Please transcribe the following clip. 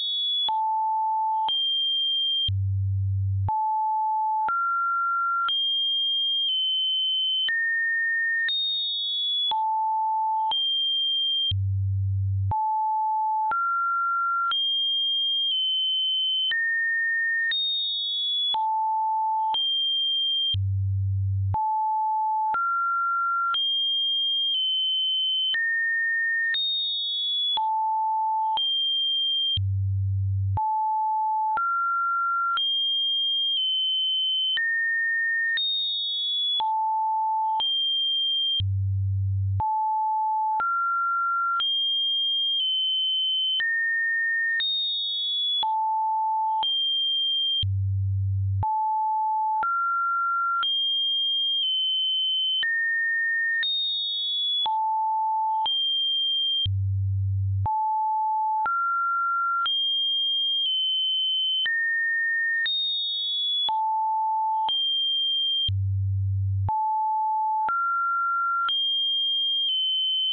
(no speech)